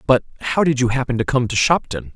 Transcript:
But how did you happen to come to Shopton?